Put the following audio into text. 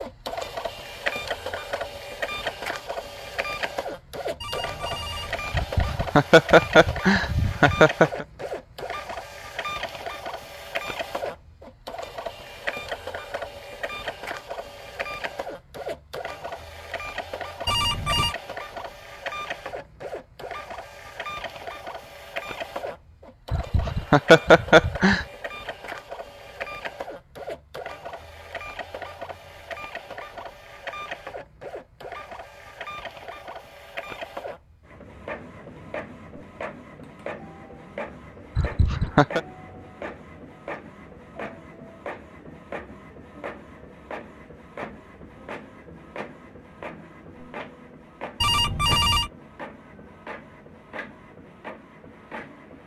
(no speech)